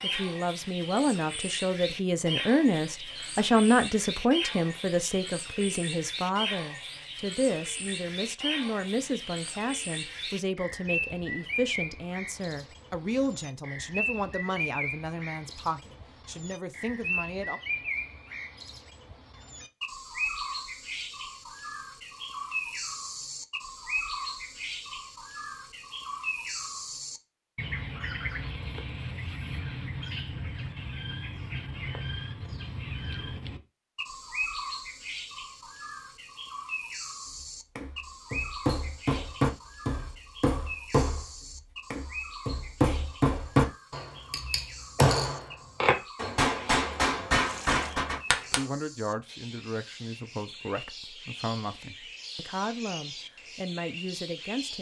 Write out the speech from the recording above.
If he loves me well enough to show that he is in earnest, I shall not disappoint him for the sake of pleasing his father. To this, neither Mr. nor Mrs. Boncassen was able to make any efficient answer. A real gentleman should never want the money out of another man's pocket, should never think of money at all. Yards in the direction he supposed correct, and found nothing. Codlum, and might use it against him.